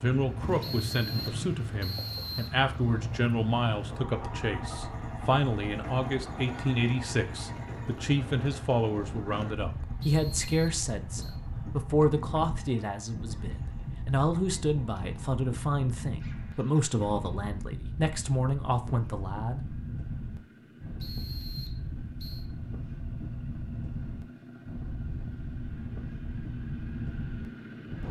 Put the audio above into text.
General Crook was sent in pursuit of him, and afterwards General Miles took up the chase. Finally, in August 1886, the chief and his followers were rounded up. He had scarce said so, before the cloth did as it was bid, and all who stood by it thought it a fine thing, but most of all the landlady. Next morning off went the lad,